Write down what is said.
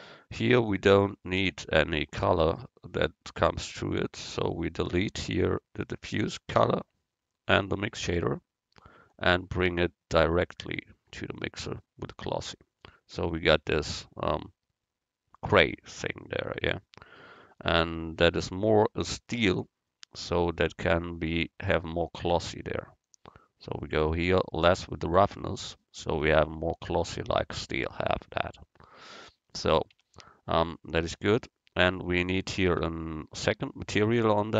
Here we don't need any color that comes through it, so we delete here the diffuse color and the mix shader and bring it directly to the mixer with glossy. So we got this gray thing there, yeah, and that is more a steel, so that can have more glossy there. So we go here less with the roughness, so we have more glossy like steel have that. So that is good, and we need here a second material on